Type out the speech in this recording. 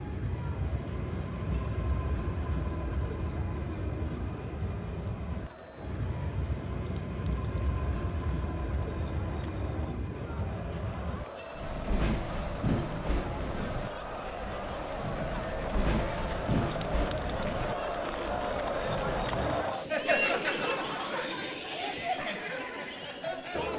(no speech)